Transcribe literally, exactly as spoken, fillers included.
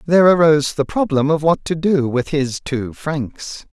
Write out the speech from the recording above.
There arose the problem of what to do with his two francs.